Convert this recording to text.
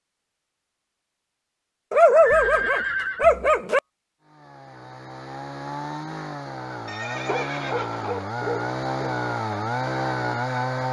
(no speech)